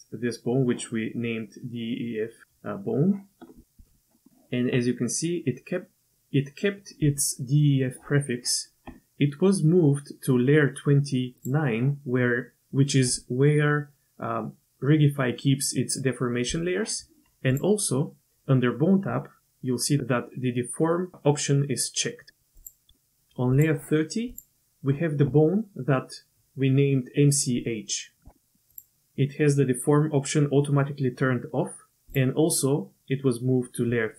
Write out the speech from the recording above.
this bone, which we named DEF bone. And as you can see, it kept its DEF prefix. It was moved to layer 29, which is where Rigify keeps its deformation layers. And also, under Bone Tap, you'll see that the deform option is checked. On layer 30, we have the bone that we named MCH. It has the deform option automatically turned off, and also it was moved to layer